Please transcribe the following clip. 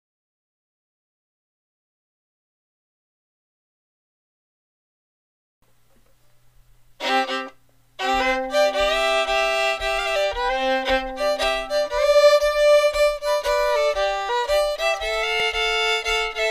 (no speech)